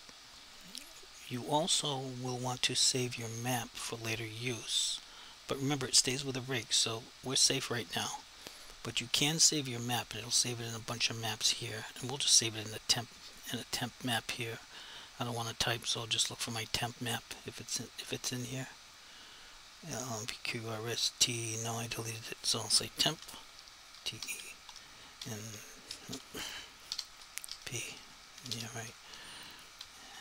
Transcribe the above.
You also will want to save your map for later use. But remember, it stays with the rig, so we're safe right now. But you can save your map, and it'll save it in a bunch of maps here. And we'll just save it in a temp map here. I don't want to type, so I'll just look for my temp map if it's in here. PQRST. No, I deleted it, so I'll say temp TE and P. Yeah, right.